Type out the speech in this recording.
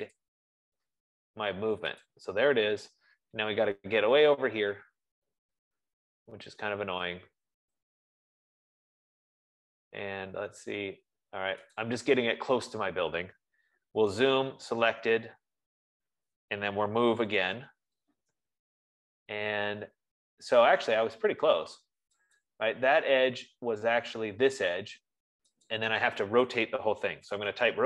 my movement. So there it is. Now we got to get away over here, which is kind of annoying. And let's see. All right, I'm just getting it close to my building. We'll zoom, selected, and then we'll move again. And so actually I was pretty close, right? That edge was actually this edge. And then I have to rotate the whole thing. So I'm going to type